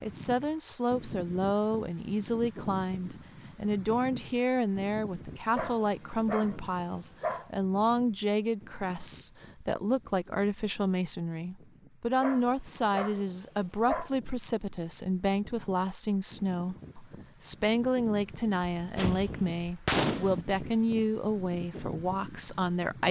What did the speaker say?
Its southern slopes are low and easily climbed, and adorned here and there with the castle-like crumbling piles and long jagged crests that look like artificial masonry. But on the north side it is abruptly precipitous and banked with lasting snow. Spangling Lake Tenaya and Lake May will beckon you away for walks on their